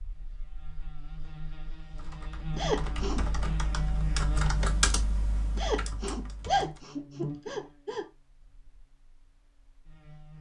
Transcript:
(no speech)